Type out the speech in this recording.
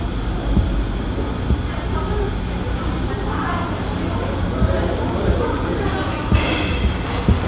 (no speech)